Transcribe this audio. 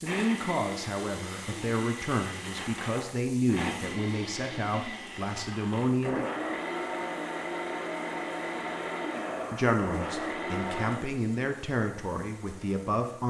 The main cause, however, of their return was because they knew that when they set out, Lacedaemonian generals encamping in their territory with the above